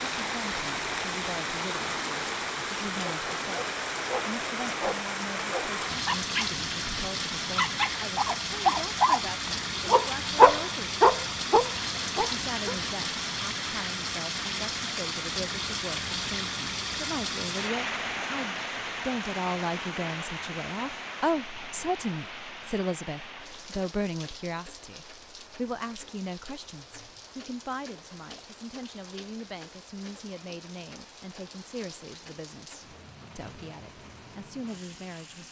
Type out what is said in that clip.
Exactly. So without literacy, resilience suffers. And if students don't have motivation, motivation to keep healthy performance, I would actually love for that to be free to actually notice. Instead of exams, half the time we get frustrated because of the work constantly. But like you, Lydia, I don't at all like you going such a way off. Oh, certainly, said Elizabeth, though burning with curiosity. We will ask you no questions. He confided to Mike his intention of leaving the bank as soon as he had made a name and taken seriously to the business. So, he added, as soon as his marriage was